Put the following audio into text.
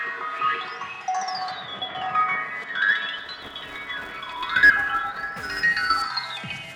(no speech)